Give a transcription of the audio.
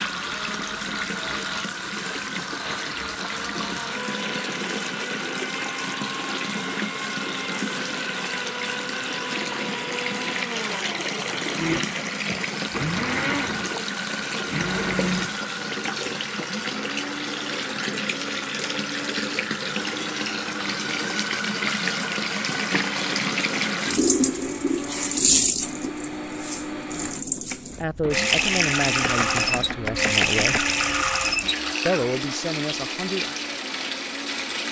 Athos, I cannot imagine how you can talk to us in that way. Bella will be sending us 100...